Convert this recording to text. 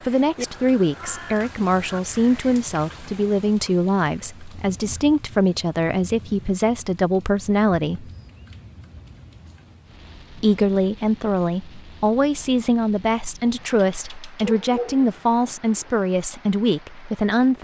For the next 3 weeks, Eric Marshall seemed to himself to be living 2 lives, as distinct from each other as if he possessed a double personality. Eagerly and thoroughly, always seizing on the best and truest, and rejecting the false and spurious and weak with an